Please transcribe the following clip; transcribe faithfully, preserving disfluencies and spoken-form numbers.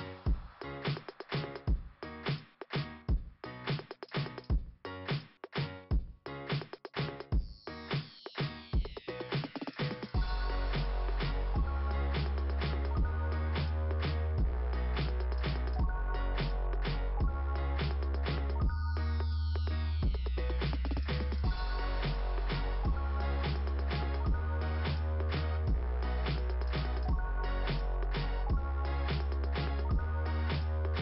(no speech)